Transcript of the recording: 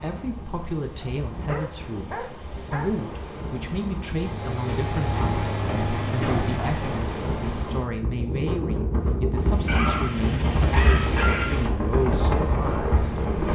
Every popular tale has its root, a root which may be traced along different paths, and though the essence of the story may vary, yet the substance remains intact.